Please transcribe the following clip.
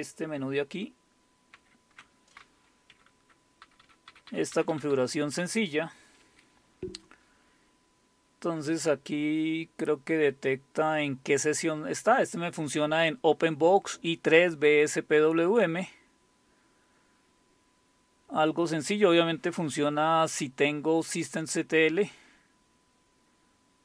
este menú de aquí, esta configuración sencilla. Entonces aquí creo que detecta en qué sesión está. Este me funciona en OpenBox i3 BSPWM. Algo sencillo, obviamente funciona si tengo systemctl.